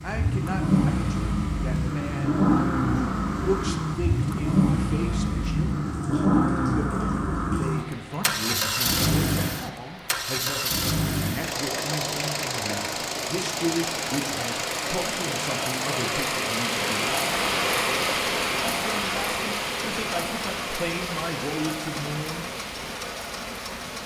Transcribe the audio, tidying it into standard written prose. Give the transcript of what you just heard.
I cannot imagine that man looks thick in my face as you. They confront me with has nothing to do with anything about history which has taught me something other people need to know. I think I could not claim my role to mourn.